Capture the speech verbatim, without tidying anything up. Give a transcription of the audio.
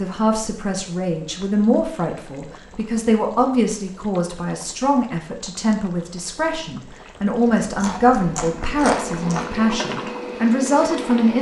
of half-suppressed rage were the more frightful because they were obviously caused by a strong effort to temper with discretion an almost ungovernable paroxysm of passion, and resulted from an